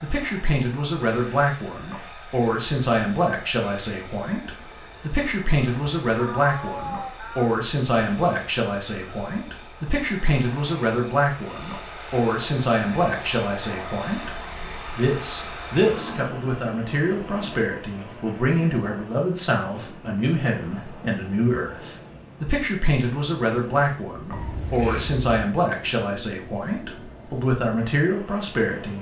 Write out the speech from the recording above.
The picture painted was a rather black one, or since I am black, shall I say white? The picture painted was a rather black one, or since I am black, shall I say white? The picture painted was a rather black one, or since I am black, shall I say white? This, coupled with our material prosperity, will bring into our beloved South a new heaven and a new earth. The picture painted was a rather black one, or since I am black, shall I say white? Coupled with our material prosperity,